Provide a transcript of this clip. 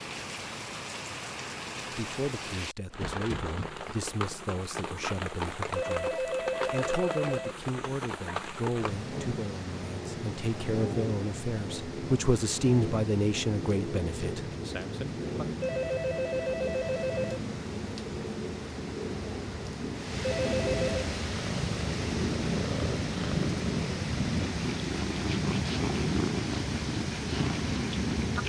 Before the king's death was laid to him, dismissed those that were shut up in the purple grove, and told them that the king ordered them to go away to their own lands and take care of their own affairs, which was esteemed by the nation a great benefit. Samson?